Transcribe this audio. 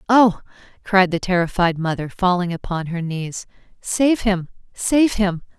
"Oh!" cried the terrified mother, falling upon her knees. "Save him! Save him!